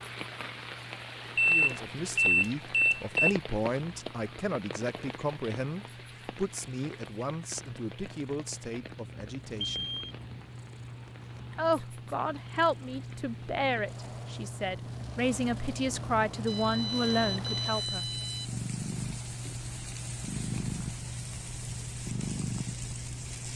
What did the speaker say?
Appearance of mystery of any point I cannot exactly comprehend puts me at once into a pitiable state of agitation. "Oh, God, help me to bear it," she said, raising a piteous cry to the one who alone could help her.